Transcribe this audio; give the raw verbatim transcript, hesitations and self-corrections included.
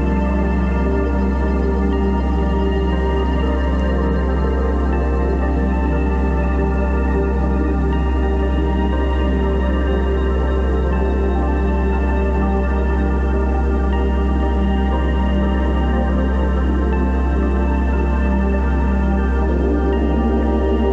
(no speech)